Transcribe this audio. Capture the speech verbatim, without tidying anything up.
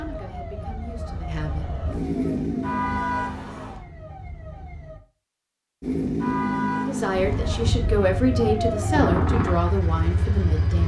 Monica had become used to the habit. Desired that she should go every day to the cellar to draw the wine for the midday